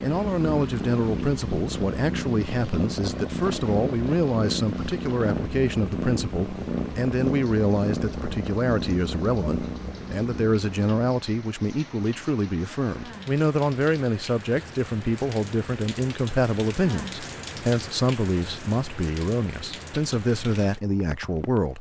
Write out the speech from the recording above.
In all our knowledge of general principles, what actually happens is that first of all we realize some particular application of the principle, and then we realize that the particularity is irrelevant, and that there is a generality which may equally truly be affirmed. We know that on very many subjects different people hold different and incompatible opinions, hence some beliefs must be erroneous, since of this or that in the actual world.